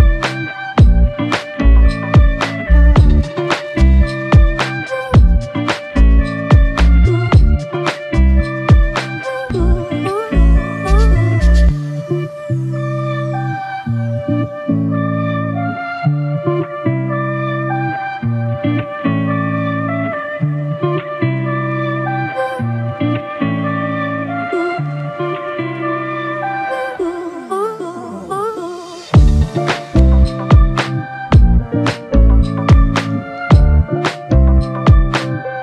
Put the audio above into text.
(no speech)